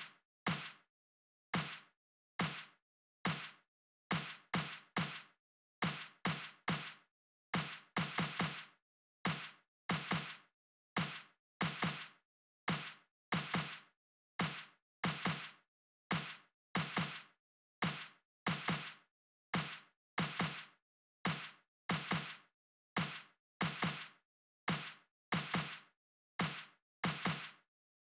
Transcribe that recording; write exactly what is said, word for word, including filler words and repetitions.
(no speech)